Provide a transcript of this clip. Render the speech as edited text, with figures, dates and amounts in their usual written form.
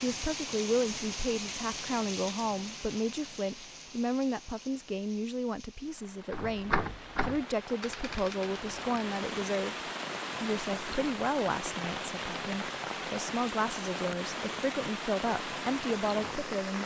He was perfectly willing to be paid his half-crown and go home, but Major Flint, remembering that Puffin's game usually went to pieces if it rained, had rejected this proposal with the scorn that it deserved. "You did yourself pretty well last night," said Puffin. "Those small glasses of yours, if frequently filled up, empty a bottle quicker than